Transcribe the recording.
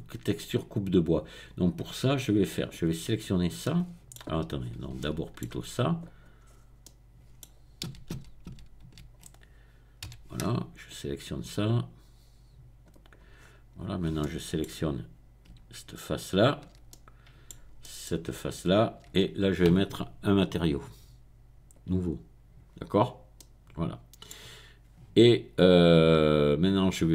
texture coupe de bois. Donc pour ça, je vais sélectionner ça. Alors, attendez, donc d'abord plutôt ça. Voilà, je sélectionne ça. Voilà, maintenant je sélectionne cette face-là, cette face-là, et là je vais mettre un matériau nouveau. D'accord? Voilà. Et maintenant je vais